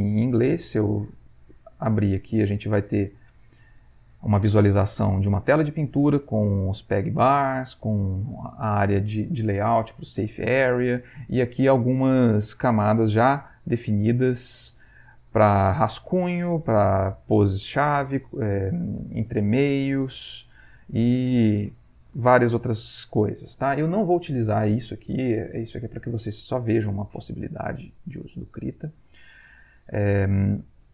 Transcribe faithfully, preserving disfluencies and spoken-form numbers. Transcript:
em inglês. Se eu abrir aqui, a gente vai ter uma visualização de uma tela de pintura com os peg bars, com a área de, de layout para o Safe Area, e aqui algumas camadas já definidas para rascunho, para poses-chave, é, entremeios e várias outras coisas. Tá? Eu não vou utilizar isso aqui, isso aqui é para que vocês só vejam uma possibilidade de uso do Krita. É,